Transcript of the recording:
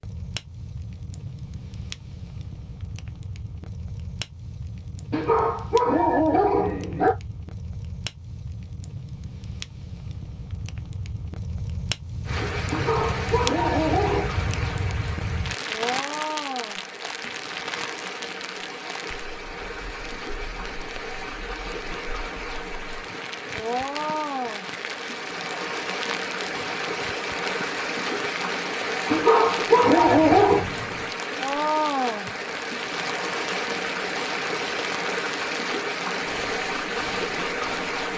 (no speech)